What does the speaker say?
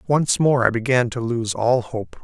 Once more I began to lose all hope.